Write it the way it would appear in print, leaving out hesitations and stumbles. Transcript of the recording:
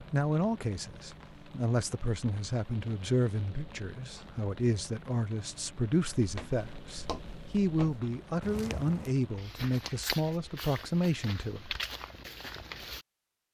Now, in all cases, unless the person has happened to observe in pictures how it is that artists produce these effects, he will be utterly unable to make the smallest approximation to it.